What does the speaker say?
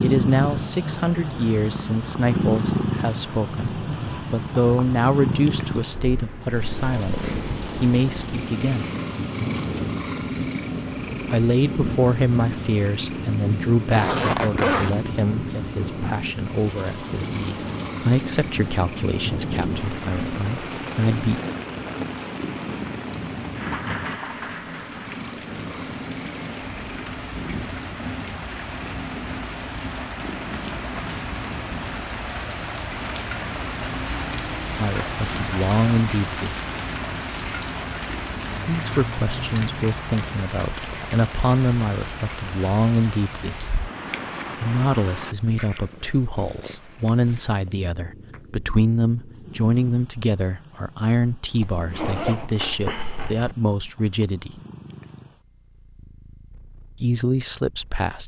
It is now 600 years since Snæfell's has spoken, but though now reduced to a state of utter silence, he may speak again. I laid before him my fears, and then drew back in order to let him get his passion over at his ease. "I accept your calculations, Captain," I replied. "I'd be I reflected long and deeply. These were questions worth thinking about, and upon them I reflected long and deeply. The Nautilus is made up of two hulls, one inside the other. Between them, joining them together, are iron T-bars that give this ship the utmost rigidity. Easily slips past